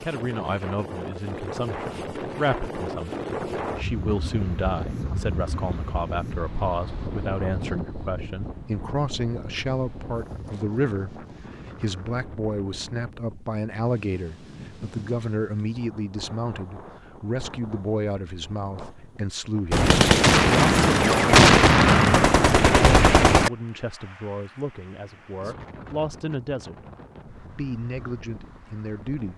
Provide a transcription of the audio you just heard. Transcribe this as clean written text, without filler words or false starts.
Katerina Ivanovna is in consumption, rapid consumption. She will soon die, said Raskolnikov after a pause, without answering her question. In crossing a shallow part of the river, his black boy was snapped up by an alligator, but the governor immediately dismounted, rescued the boy out of his mouth, and slew him. A wooden chest of drawers looking, as it were, lost in a desert. Be negligent in their duty.